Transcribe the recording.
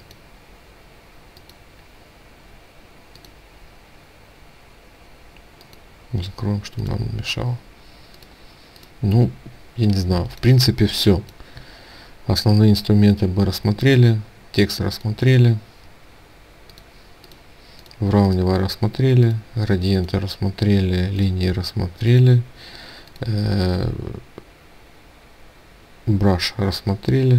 Закроем, чтобы нам не мешало. Ну, я не знаю. В принципе, все. Основные инструменты мы рассмотрели. Текст рассмотрели. Выравнивание рассмотрели. Градиенты рассмотрели. Линии рассмотрели. Brush рассмотрели.